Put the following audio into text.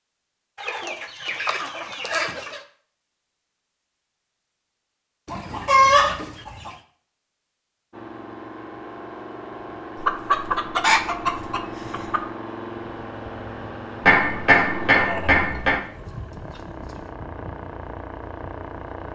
(no speech)